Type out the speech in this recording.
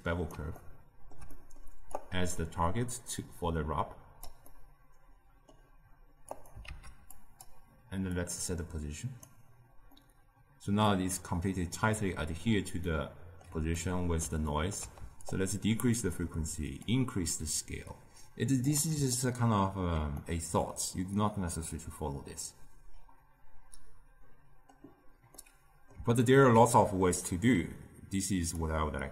bevel curve as the target for the ROP. And then let's set the position. So now it's completely tightly adhered to the position with the noise. So let's decrease the frequency, increase the scale. This is just a kind of a thought. You do not necessarily follow this. But there are lots of ways to do. This is what I would like